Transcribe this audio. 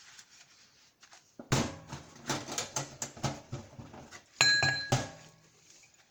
(no speech)